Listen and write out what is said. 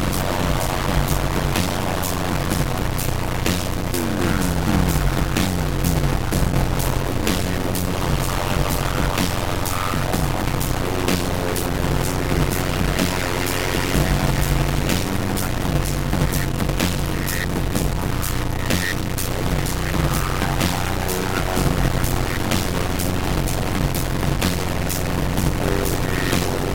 (no speech)